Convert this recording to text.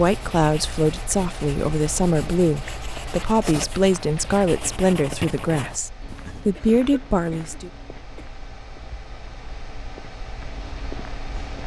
White clouds floated softly over the summer blue. The poppies blazed in scarlet splendor through the grass. The bearded barley stood